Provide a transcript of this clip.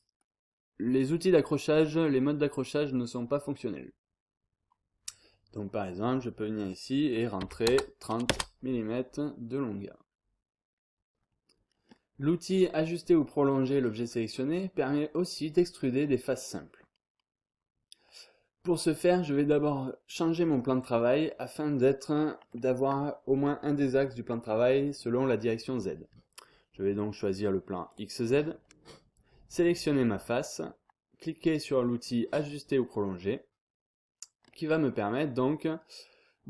les outils d'accrochage, les modes d'accrochage ne sont pas fonctionnels. Donc par exemple, je peux venir ici et rentrer 30 mm de longueur. L'outil ajuster ou prolonger l'objet sélectionné permet aussi d'extruder des faces simples. Pour ce faire, je vais d'abord changer mon plan de travail afin d'avoir au moins un des axes du plan de travail selon la direction Z. Je vais donc choisir le plan XZ, sélectionner ma face, cliquer sur l'outil ajuster ou prolonger, qui va me permettre donc